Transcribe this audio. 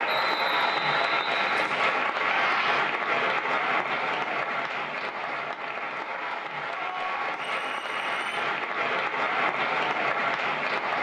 (no speech)